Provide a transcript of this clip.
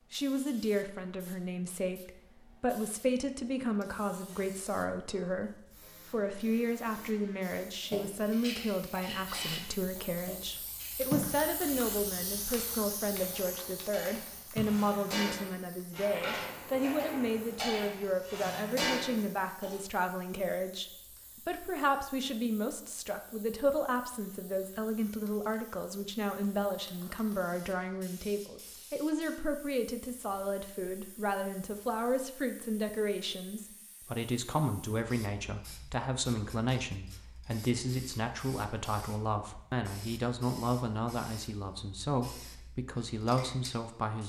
She was a dear friend of her namesake, but was fated to become a cause of great sorrow to her, for a few years after the marriage she was suddenly killed by an accident to her carriage. It was said of a nobleman and personal friend of George III, and a model gentleman of his day, that he would have made the tour of Europe without ever touching the back of his traveling carriage. But perhaps we should be most struck with the total absence of those elegant little articles which now embellish and encumber our drawing-room tables. It was appropriated to solid food, rather than to flowers, fruits, and decorations. But it is common to every nature to have some inclination, and this is its natural appetite or love. And he does not love another as he loves himself, because he loves himself by his